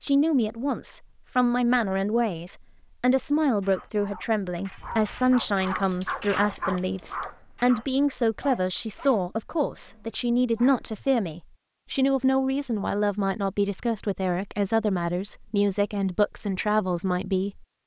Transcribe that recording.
She knew me at once, from my manner and ways, and a smile broke through her trembling, as sunshine comes through aspen leaves. And being so clever, she saw, of course, that she needed not to fear me. She knew of no reason why love might not be discussed with Eric as other matters, music and books and travels, might be.